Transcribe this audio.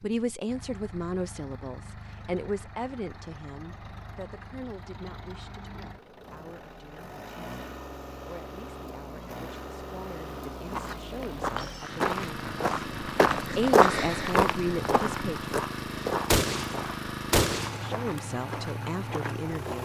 But he was answered with monosyllables, and it was evident to him that the colonel did not wish to talk the hour of dinner had changed, or at least the hour at which the squire had been asked to show himself at the manor house. Ames asked no agreement with his patron to show himself till after the interview.